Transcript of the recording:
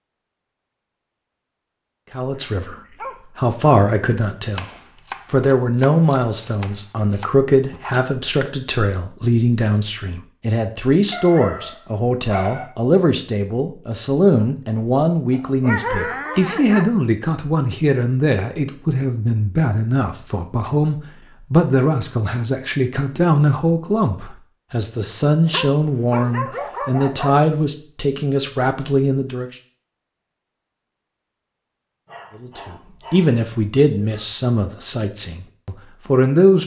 Cowlitz River. How far I could not tell, for there were no milestones on the crooked, half-obstructed trail leading downstream. It had 3 stores, a hotel, a livery stable, a saloon, and 1 weekly newspaper. If he had only cut one here and there, it would have been bad enough, thought Pahom, but the rascal has actually cut down a whole clump. As the sun shone warm and the tide was taking us rapidly in the direction little too, even if we did miss some of the sightseeing, for in those